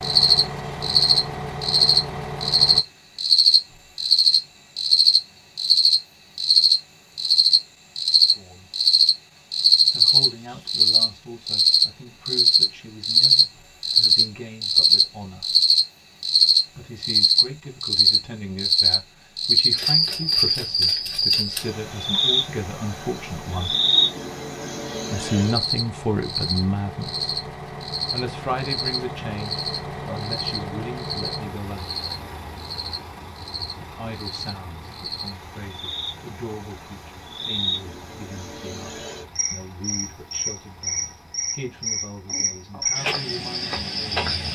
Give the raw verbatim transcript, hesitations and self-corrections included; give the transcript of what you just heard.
Her holding out to the last also, I think, proves that she was never to have been gained but with honour. But he sees great difficulties attending the affair, which he frankly professes to consider as an altogether unfortunate one. I see nothing for it but madness, unless Friday brings a change, or unless she is willing to let me go out. The idle sounds of the common phrases, adorable creature, amiable, beginning to no rude but sheltered bag, hid from the vulgar gaze, and powerfully reminded me